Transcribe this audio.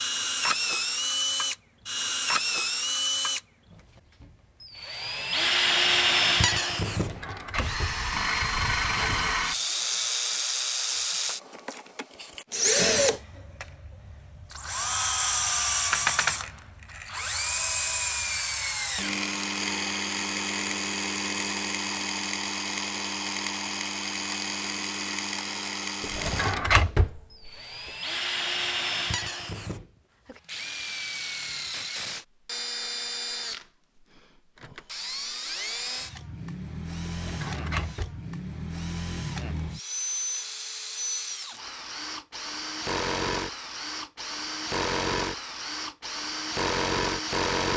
(no speech)